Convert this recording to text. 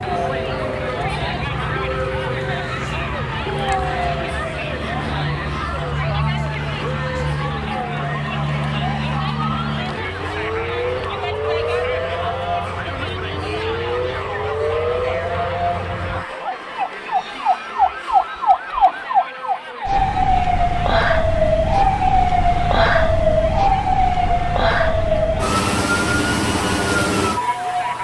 (no speech)